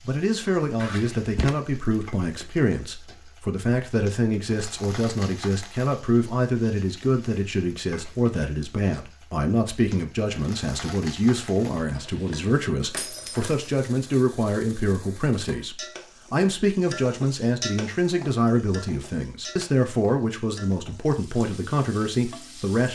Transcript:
But it is fairly obvious that they cannot be proved by experience, for the fact that a thing exists or does not exist cannot prove either that it is good that it should exist or that it is bad. I am not speaking of judgments as to what is useful or as to what is virtuous, for such judgments do require empirical premises. I am speaking of judgments as to the intrinsic desirability of things. This, therefore, which was the most important point of the controversy, the